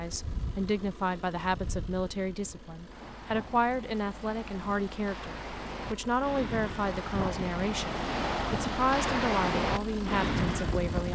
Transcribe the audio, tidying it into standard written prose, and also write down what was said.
and dignified by the habits of military discipline, had acquired an athletic and hardy character, which not only verified the Colonel's narration, but surprised and delighted all the inhabitants of Waverly